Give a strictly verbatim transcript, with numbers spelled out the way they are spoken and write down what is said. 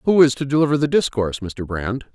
Who is to deliver the discourse, Mister Brand?